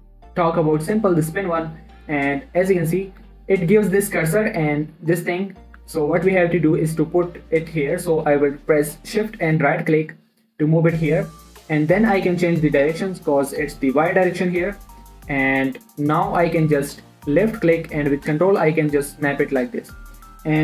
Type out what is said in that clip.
talk about simple the spin one, and as you can see it gives this cursor and this thing. So what we have to do is to put it here. So I will press shift and right click to move it here, and then I can change the directions because it's the Y direction here. And now I can just left click and with control I can just snap it like this.